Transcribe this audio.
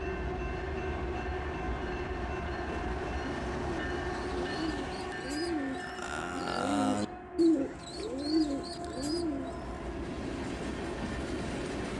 (no speech)